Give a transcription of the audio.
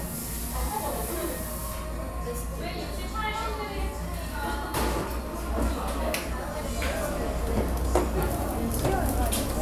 (no speech)